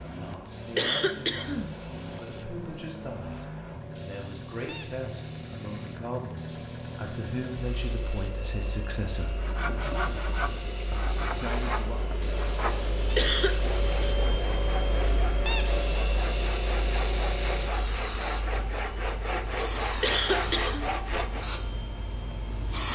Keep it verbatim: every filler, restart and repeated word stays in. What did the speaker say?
Um, but it pretty much stopped, and there was great doubt among the cardinals as to whom they should appoint as his successor. Tell me why.